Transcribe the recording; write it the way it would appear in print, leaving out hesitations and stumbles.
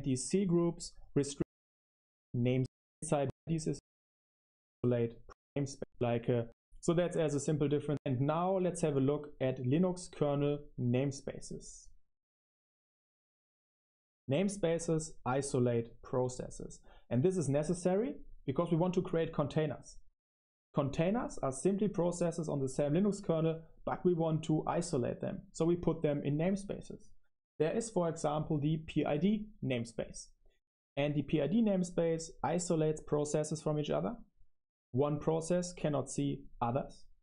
these C groups, restrict names inside these is isolate namespace like so that's as a simple difference. And now let's have a look at Linux kernel namespaces. Namespaces isolate processes, and this is necessary because we want to create containers. Containers are simply processes on the same Linux kernel, but we want to isolate them, so we put them in namespaces. There is, for example, the PID namespace, and the PID namespace isolates processes from each other. One process cannot see others,